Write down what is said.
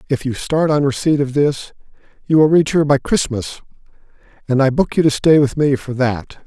If you start on receipt of this, you will reach here by Christmas, and I book you to stay with me for that.